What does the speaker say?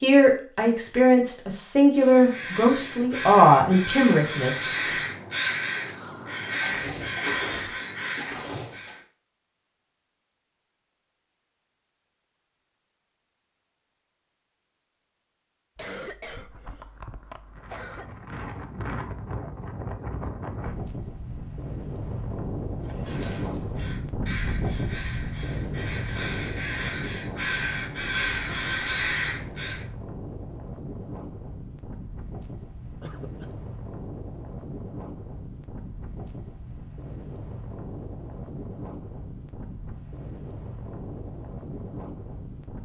Here I experienced a singular, ghostly awe and timorousness.